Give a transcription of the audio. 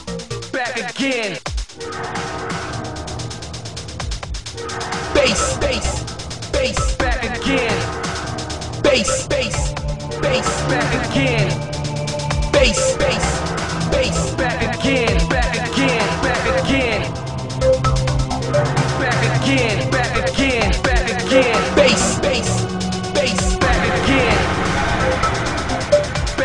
Back again. Bass, bass, bass, back again. Bass, bass, bass, back again. Bass, bass, bass, back again, back again, back again. Back again, back again, back again. Bass, bass, bass, back again.